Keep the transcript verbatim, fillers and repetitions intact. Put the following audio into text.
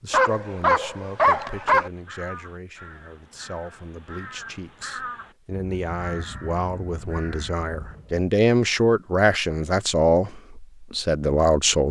The struggle in the smoke had pictured an exaggeration of itself on the bleached cheeks, and in the eyes wild with one desire. "And damn short rations, that's all," said the loud soul.